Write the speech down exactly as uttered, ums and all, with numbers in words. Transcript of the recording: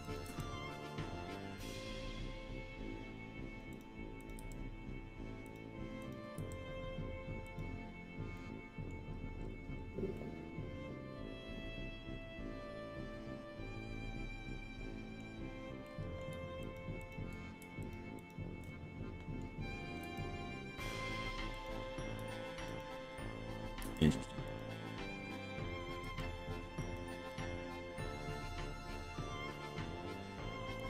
Interesting.